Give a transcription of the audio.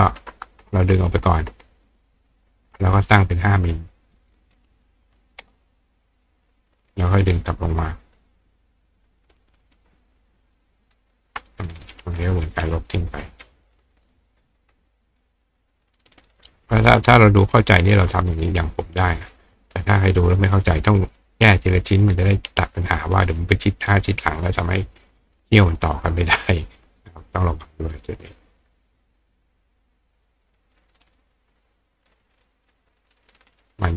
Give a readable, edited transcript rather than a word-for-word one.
ก็เราดึงออกไปก่อนแล้วก็ตั้งเป็น5 มิลแล้วค่อยดึงกลับลงมาตรงนี้หมุนการลบทิ้งไปถ้าเราดูเข้าใจนี่เราทำอย่างนี้อย่างผมได้แต่ถ้าใครดูแล้วไม่เข้าใจต้องแยกทีละชิ้นมันจะได้ตัดปัญหาว่าเดี๋ยวมันไปชิดชิดหลังแล้วทำให้เที่ยวมันต่อกันไม่ได้ต้องระวังด้วยจุดนี้